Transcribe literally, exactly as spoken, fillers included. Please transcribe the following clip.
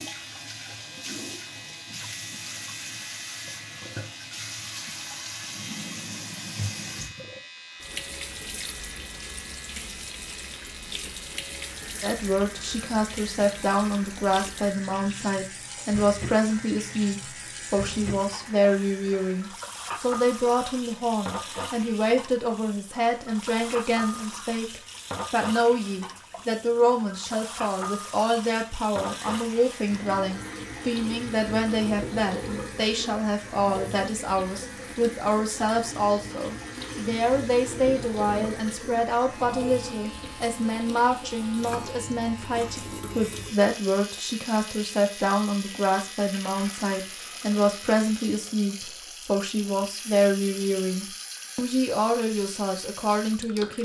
At work, she cast herself down on the grass by the mountainside and was presently asleep, for she was very weary. So they brought him the horn, and he waved it over his head and drank again and spake, But know ye, that the Romans shall fall with all their power on the wolfing dwelling, deeming that when they have that, they shall have all that is ours, with ourselves also. There they stayed a while, and spread out but a little, as men marching, not as men fighting. With that word she cast herself down on the grass by the mountainside, and was presently asleep, for she was very weary. Do ye order yourselves according to your